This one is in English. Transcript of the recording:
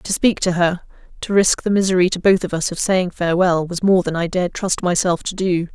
To speak to her, to risk the misery to both of us of saying farewell, was more than I dared trust myself to do.